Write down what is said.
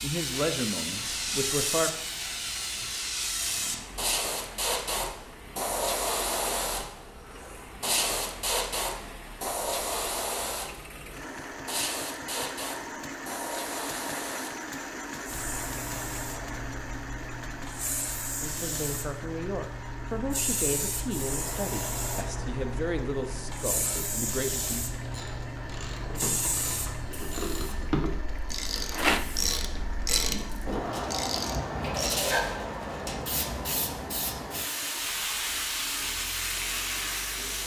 in his leisure moments, which were far... For from New York, for whom she gave a tea in the study. Yes, he had very little skull. It would be great to see.